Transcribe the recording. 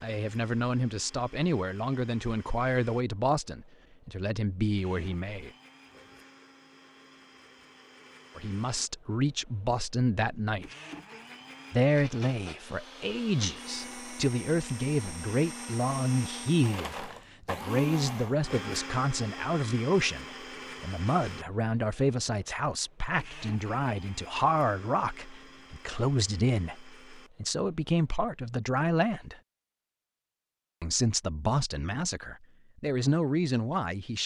I have never known him to stop anywhere longer than to inquire the way to Boston, and to let him be where he may. For he must reach Boston that night. There it lay for ages, till the earth gave a great long heave that raised the rest of Wisconsin out of the ocean, and the mud around our Favosites' house packed and dried into hard rock and closed it in, and so it became part of the dry land. Since the Boston Massacre, there is no reason why he